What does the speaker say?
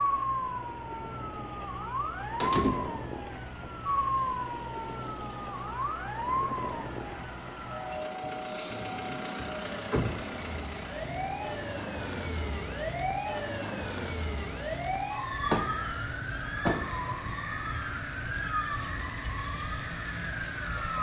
(no speech)